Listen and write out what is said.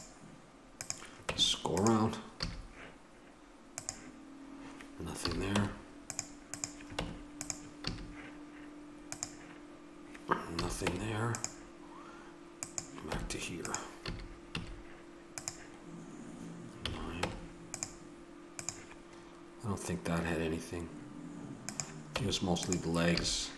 Just go around. Nothing there. Nothing there. Back to here. 9. I don't think that had anything. It was mostly the legs.